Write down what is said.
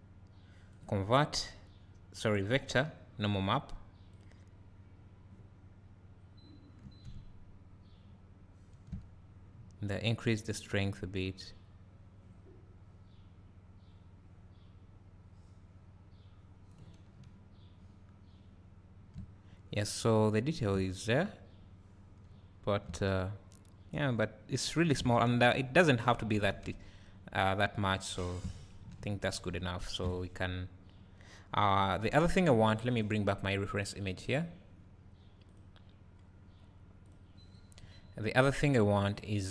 vector normal map. Then increase the strength a bit. Yes, so the detail is there, but yeah, but it's really small, and it doesn't have to be that that much. So I think that's good enough. So we can. The other thing I want, let me bring back my reference image here. The other thing I want is